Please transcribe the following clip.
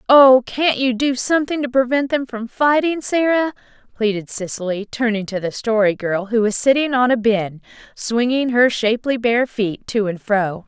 Oh, can't you do something to prevent them from fighting, Sarah? Pleaded Cicely, turning to the Story Girl, who was sitting on a bin, swinging her shapely bare feet to and fro.